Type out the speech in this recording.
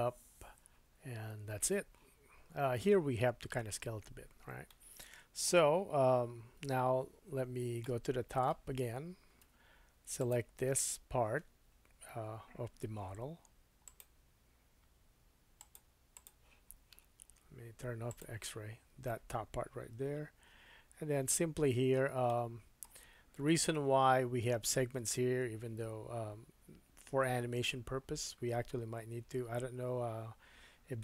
up, and that's it. Here we have to kind of scale it a bit, right? So now let me go to the top again, select this part of the model. Let me turn off X-ray, that top part right there, and then simply here, the reason why we have segments here, even though for animation purpose we actually might need to, I don't know if